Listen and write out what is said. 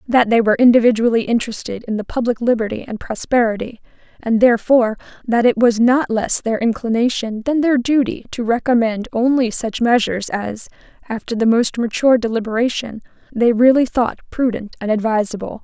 that they were individually interested in the public liberty and prosperity, and therefore that it was not less their inclination than their duty to recommend only such measures as, after the most mature deliberation, they really thought prudent and advisable.